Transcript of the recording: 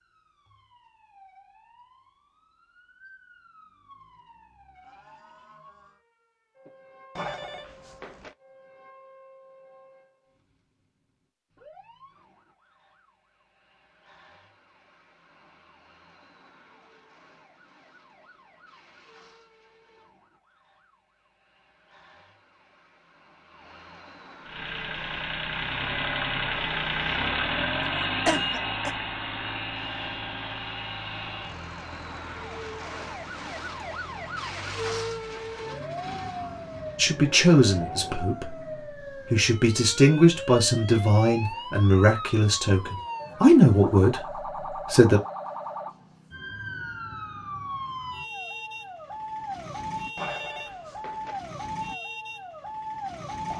Should be chosen as Pope, he should be distinguished by some divine and miraculous token. I know what would, said the...